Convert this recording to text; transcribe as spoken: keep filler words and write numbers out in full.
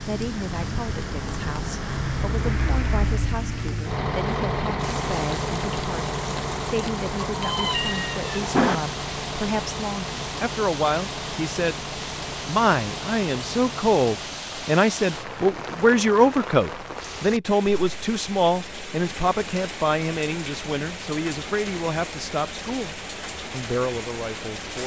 That evening I called at Dick's house, but was informed by his housekeeper that he had packed his bag and departed, stating that he would not return for at least a month, perhaps longer. After a while he said, "My, I am so cold," and I said, "Well, where's your overcoat?" Then he told me it was too small, and his papa can't buy him any this winter, so he is afraid he will have to stop school. Barrel of a rifle, four